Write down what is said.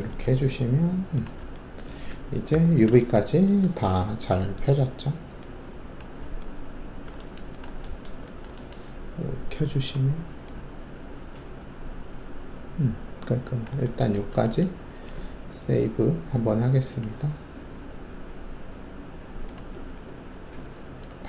이렇게 해주시면 이제 UV까지 다 잘 펴졌죠. 이렇게 해주시면 깔끔. 일단 여기까지 세이브 한번 하겠습니다.